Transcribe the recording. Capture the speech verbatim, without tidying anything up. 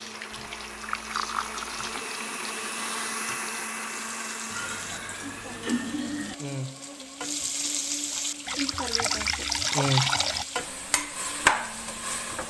Mm.